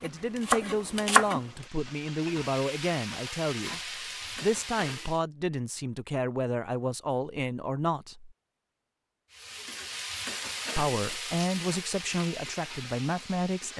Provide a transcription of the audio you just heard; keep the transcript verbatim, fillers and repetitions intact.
It didn't take those men long to put me in the wheelbarrow again, I tell you. This time, Pod didn't seem to care whether I was all in or not. Power, and was exceptionally attracted by mathematics